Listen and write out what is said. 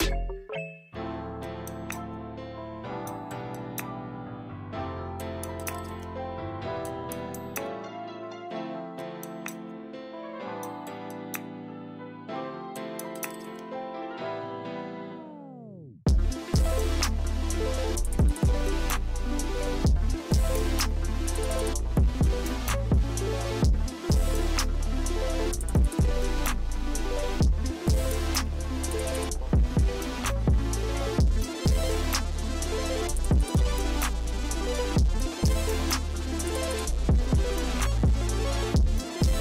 (no speech)